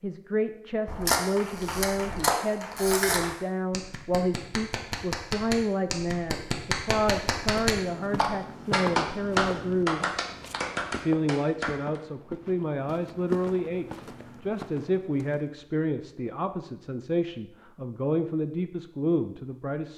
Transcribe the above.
His great chest was low to the ground, his head folded and down, while his feet were flying like mad, the claws scarring the hard-packed snow in parallel grooves. The ceiling lights went out so quickly my eyes literally ached, just as if we had experienced the opposite sensation of going from the deepest gloom to the brightest